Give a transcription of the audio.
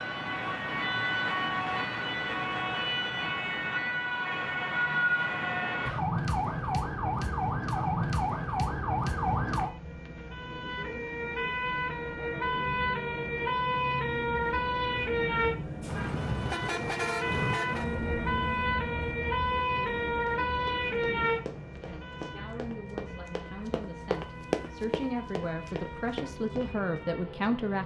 Searching everywhere for the precious little herb that would counteract